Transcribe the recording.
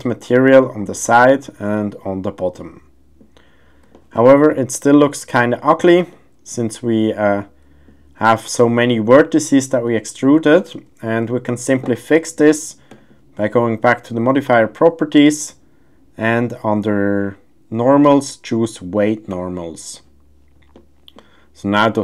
material on the side and on the bottom. However, it still looks kind of ugly since we have so many vertices that we extruded, and we can simply fix this by going back to the modifier properties and under normals choose weight normals. So now